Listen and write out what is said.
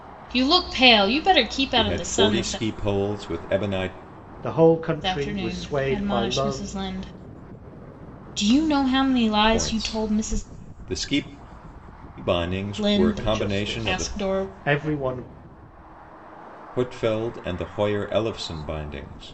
You look pale. You better keep out of the sun. 40 ski poles with ebonite. The whole country was swayed by love. Mrs. Lind. Do you know how many lies you told Mrs. The ski bindings were a combination of the everyone Huitfeldt and the Hoyer-Ellefson bindings.